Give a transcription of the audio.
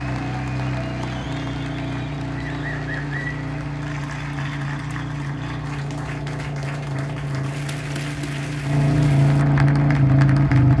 (no speech)